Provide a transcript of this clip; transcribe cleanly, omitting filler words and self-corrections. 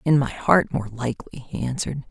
"In my heart, more likely," he answered.